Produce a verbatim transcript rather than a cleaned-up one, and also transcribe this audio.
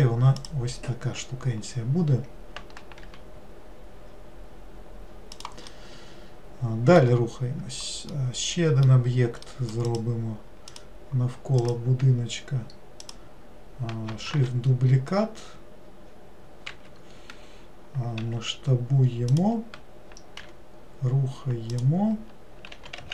І вона ось така штукенція буде. Далі рухаємось. Ще один об'єкт зробимо навколо будиночка. Shift-дублікат. Масштабуємо. Рухаємо.